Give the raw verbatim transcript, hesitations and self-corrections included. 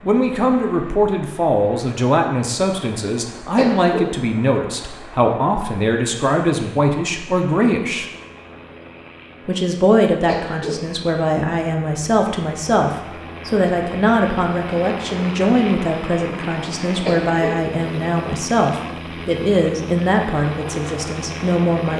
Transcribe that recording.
When we come to reported falls of gelatinous substances, I'd like it to be noticed how often they are described as whitish or grayish, which is void of that consciousness whereby I am myself to myself, so that I cannot upon recollection join with that present consciousness whereby I am now myself. It is, in that part of its existence, no more my